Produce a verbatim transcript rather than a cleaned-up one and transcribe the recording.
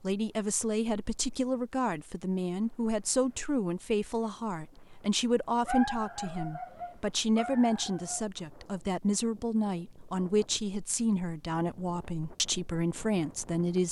Lady Eversley had a particular regard for the man who had so true and faithful a heart, and she would often talk to him, but she never mentioned the subject of that miserable night on which he had seen her down at Wapping. Cheaper in France than it is